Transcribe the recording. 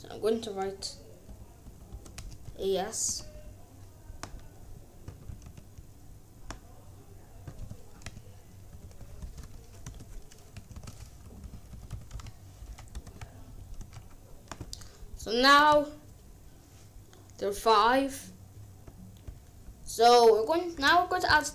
I'm going to write AS So now there are 5. So we're going to add